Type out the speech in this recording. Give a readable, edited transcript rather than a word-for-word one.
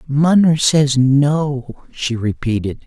"Mother says no," she repeated.